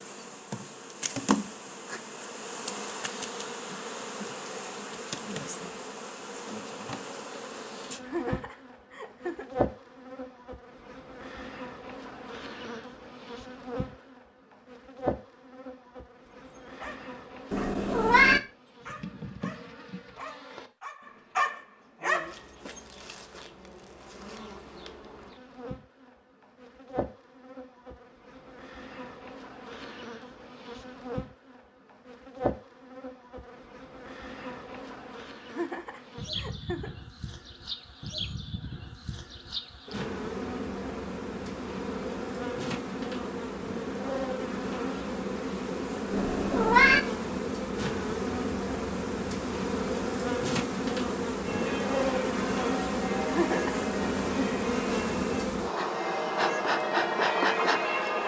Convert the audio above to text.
(no speech)